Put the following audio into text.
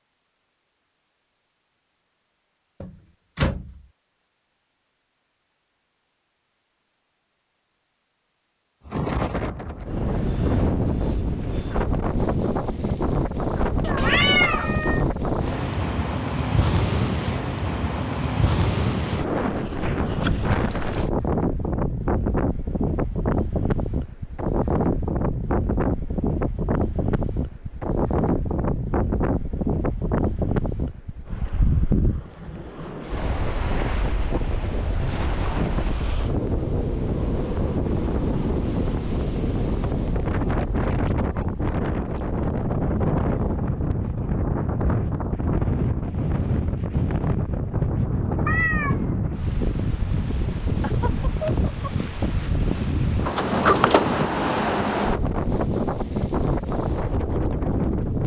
(no speech)